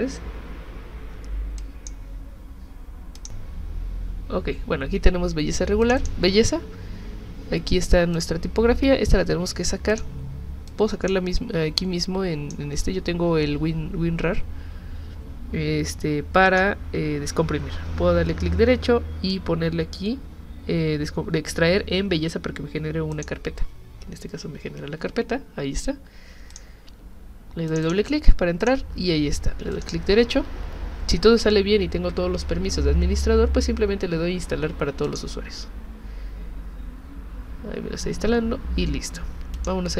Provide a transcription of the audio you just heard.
Ok, bueno, aquí tenemos belleza regular, belleza. Aquí está nuestra tipografía, esta la tenemos que sacar. Puedo sacarla aquí mismo en este, yo tengo el WinRAR para descomprimir. Puedo darle clic derecho y ponerle aquí extraer en belleza para que me genere una carpeta. En este caso me genera la carpeta, ahí está. Le doy doble clic para entrar y ahí está. Le doy clic derecho. Si todo sale bien y tengo todos los permisos de administrador, pues simplemente le doy instalar para todos los usuarios. Ahí me lo está instalando y listo. Vámonos a